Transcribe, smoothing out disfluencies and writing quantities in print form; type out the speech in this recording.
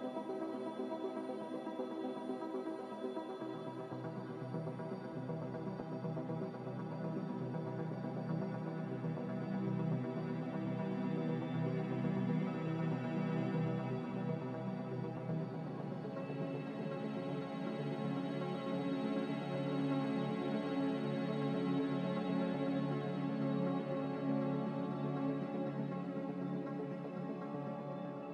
(no speech)